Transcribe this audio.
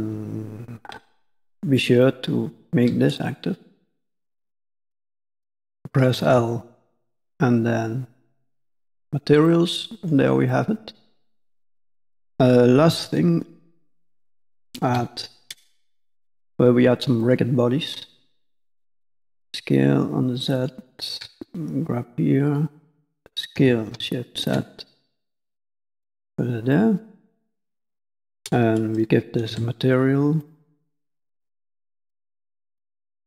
be sure to make this active. Press L and then materials, and there we have it. Last thing, where we add some ragged bodies. Scale on the Z, grab here, scale, shift Z, put it there. And we give this a material.